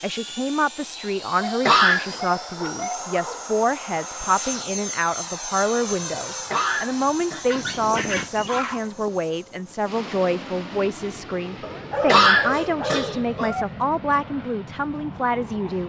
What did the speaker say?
As she came up the street on her return, she saw 4 heads popping in and out of the parlor windows, and the moment they saw her, several hands were waved and several joyful voices screamed, "Fame, I don't choose to make myself all black and blue, tumbling flat as you do.